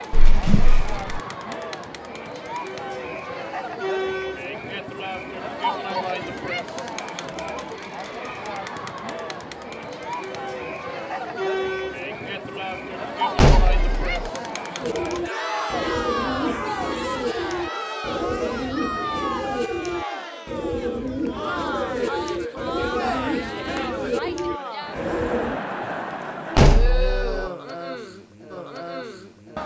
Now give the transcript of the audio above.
(no speech)